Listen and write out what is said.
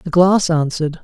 The glass answered,